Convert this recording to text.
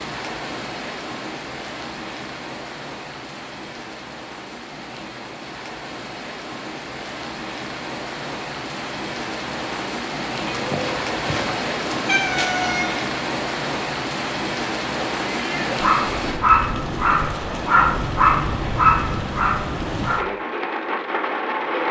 (no speech)